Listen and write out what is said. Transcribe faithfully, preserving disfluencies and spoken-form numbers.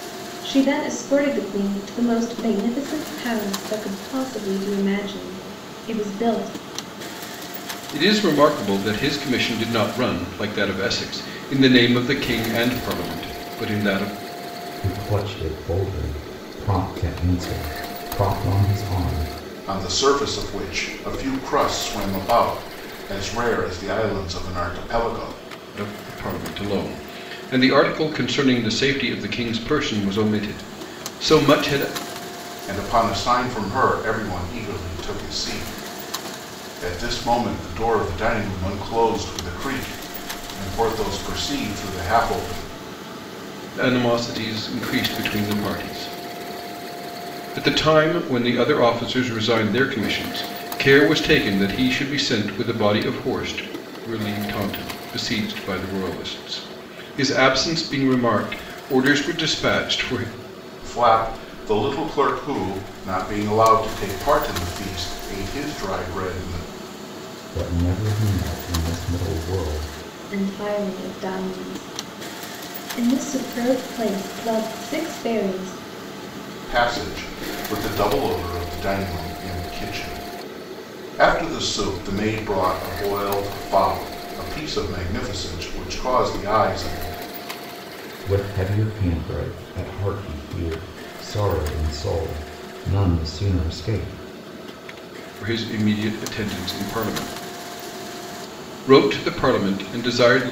She then escorted the queen to the most magnificent palace that could possibly be imagined. It was built. It is remarkable that his commission did not run, like that of Essex, in the name of the king and parliament, but in that of... He clutched it boldly, prompt to answer, propped on his arm, on the surface of which a few crusts swam about, as rare as the islands of an archipelago. Of the parliament alone, and the article concerning the safety of the king's person was omitted. So much had... And upon a sign from her, everyone eagerly took his seat. At this moment, the door of the dining room unclosed with a creak, and Porthos perceived through the half-opening. Animosities increased between the parties. At the time when the other officers resigned their commissions, care was taken that he should be sent with a body of horse to relieve Taunton, besieged by the Royalists. His absence being remarked, orders were dispatched for him. Flap, the little clerk who, not being allowed to take part in the feast, ate his dry bread in the... But never he met in this middle world. Entirely of diamonds. In this superb place dwelt six fairies. Passage, with the double odor of the dining room and the kitchen. After the soup, the maid brought a boiled fowl, a piece of magnificence which caused the eyes of the... With heavier handbrake, at heart he feared, sorrow in soul, none the sooner escape. For his immediate attendance in Parliament. Wrote to the Parliament and desired